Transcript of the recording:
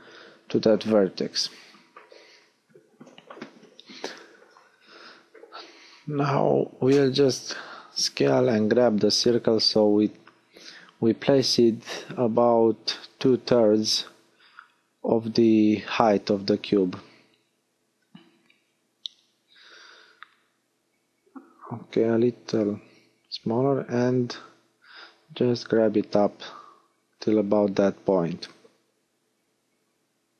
to that vertex. Now we'll just scale and grab the circle, so we place it about 2/3 of the height of the cube. Okay, a little smaller, and just grab it up till about that point.